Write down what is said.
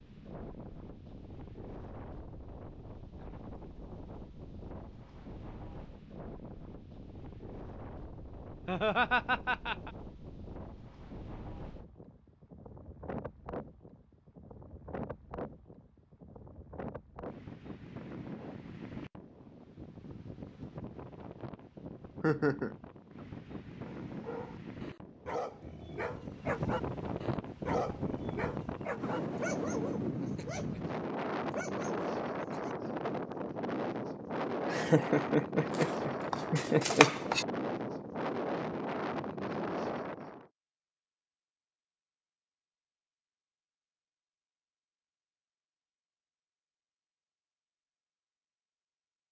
(no speech)